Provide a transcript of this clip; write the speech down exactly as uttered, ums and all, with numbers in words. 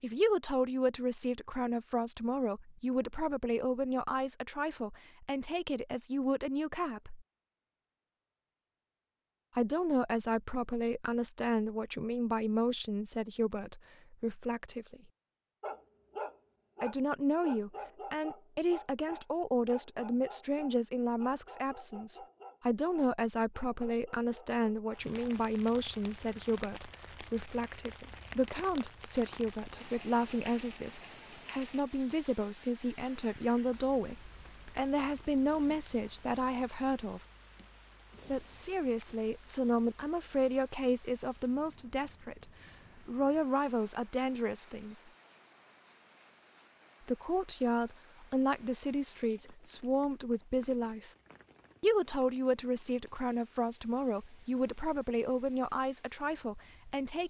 If you were told you were to receive the crown of France tomorrow, you would probably open your eyes a trifle and take it as you would a new cap." "I don't know as I properly understand what you mean by emotion," said Hubert, reflectively. "I do not know you, and it is against all orders to admit strangers in La Masque's absence." "I don't know as I properly understand what you mean by emotion," said Hubert, reflectively. "The Count," said Hubert, with laughing emphasis, "has not been visible since he entered yonder doorway, and there has been no message that I have heard of. But seriously, Sir Norman, I'm afraid your case is of the most desperate. Royal rivals are dangerous things." The courtyard, unlike the city streets, swarmed with busy life. "You were told you were to receive the crown of France tomorrow, you would probably open your eyes a trifle and take